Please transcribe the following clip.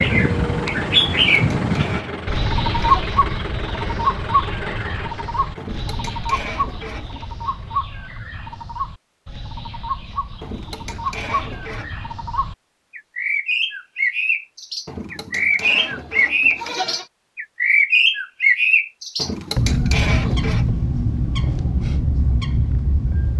(no speech)